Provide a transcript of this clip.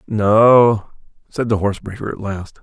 "No," said the horse breaker at last.